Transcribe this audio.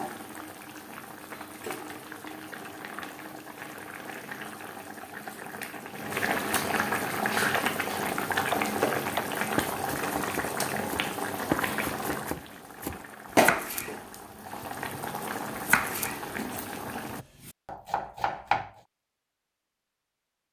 (no speech)